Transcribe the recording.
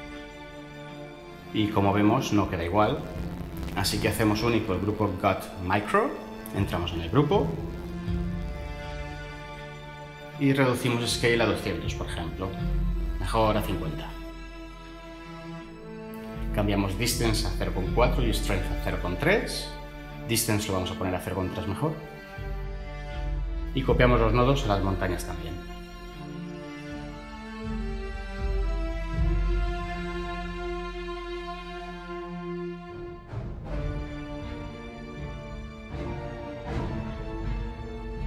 Y como vemos no queda igual, así que hacemos único el grupo Got Micro, entramos en el grupo y reducimos Scale a 200, por ejemplo, mejor a 50. Cambiamos Distance a 0,4 y Strength a 0,3. Distance lo vamos a poner a 0,3 mejor. Y copiamos los nodos a las montañas también.